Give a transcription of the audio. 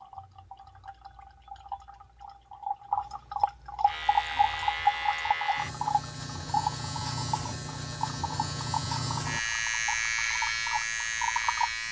(no speech)